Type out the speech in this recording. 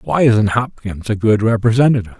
Why isn't Hopkins a good representative?